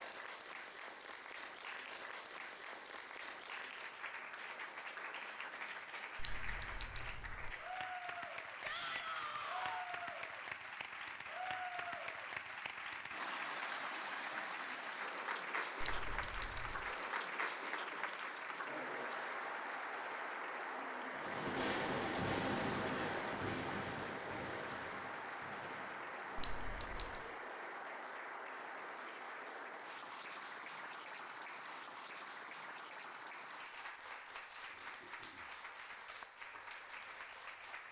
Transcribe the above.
(no speech)